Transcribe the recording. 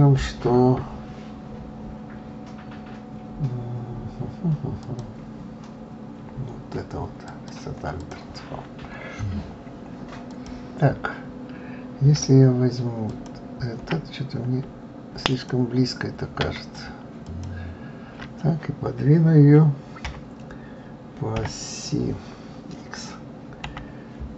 что вот это вот горизонтальный трансформ. Так, если я возьму вот этот, что-то мне слишком близко это кажется. Так, и подвину ее по оси X.